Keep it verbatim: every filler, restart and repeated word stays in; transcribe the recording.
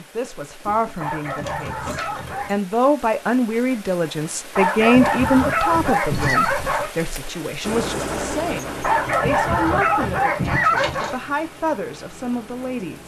This was far from being the case, and though by unwearied diligence they gained even the top of the room, their situation was just the same. They saw nothing of the pictures but the high feathers of some of the ladies.